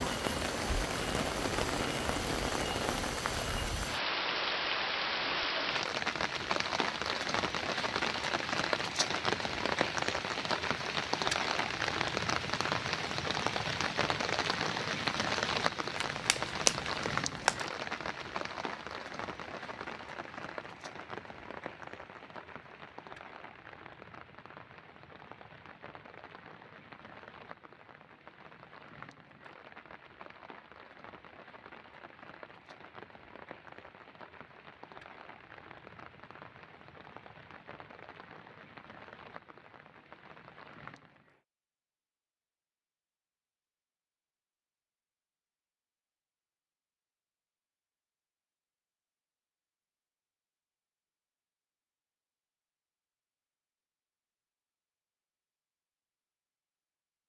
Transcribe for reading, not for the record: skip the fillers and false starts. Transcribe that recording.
(no speech)